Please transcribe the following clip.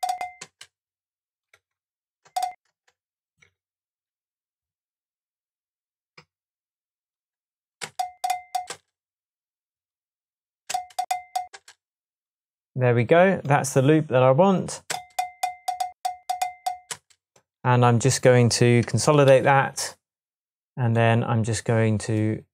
There we go, that's the loop that I want. And I'm just going to consolidate that. And then I'm just going to